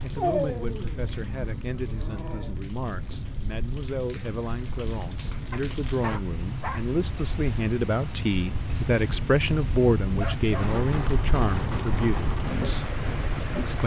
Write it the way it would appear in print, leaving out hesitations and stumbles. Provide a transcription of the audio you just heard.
At the moment when Professor Haddock ended his unpleasant remarks, Mademoiselle Eveline Clarence entered the drawing room and listlessly handed about tea with that expression of boredom which gave an oriental charm to her beauty.